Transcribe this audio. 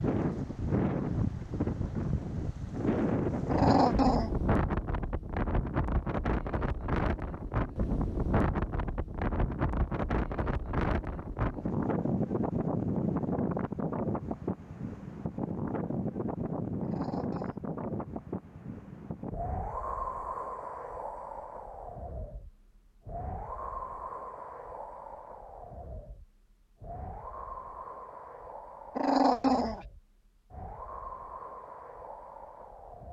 (no speech)